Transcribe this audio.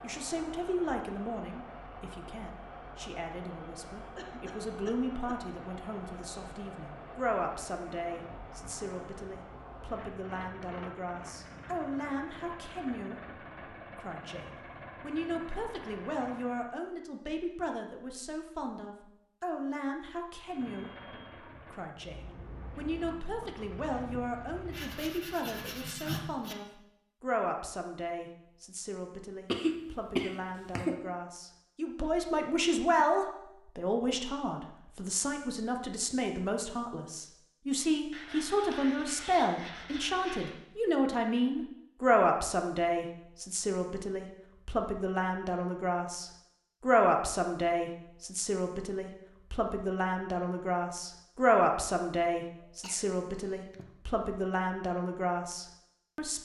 You shall say whatever you like in the morning, if you can, she added in a whisper. It was a gloomy party that went home through the soft evening. Grow up some day, said Cyril bitterly, plumping the lamb down on the grass. Oh, lamb, how can you? Cried Jane, when you know perfectly well you're our own little baby brother that we're so fond of. Oh, lamb, how can you? Cried Jane, when you know perfectly well you're our own little baby brother that we're so fond of. Grow up some day, said Cyril bitterly, plumping the lamb down on the grass. You boys might wish as well. They all wished hard, for the sight was enough to dismay the most heartless. You see, he's sort of under a spell, enchanted. You know what I mean. Grow up some day, said Cyril bitterly, plumping the lamb down on the grass. Grow up some day, said Cyril bitterly, plumping the lamb down on the grass. Grow up some day, said Cyril bitterly, plumping the lamb down on the grass.